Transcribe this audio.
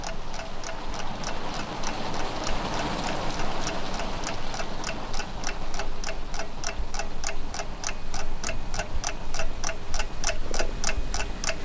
(no speech)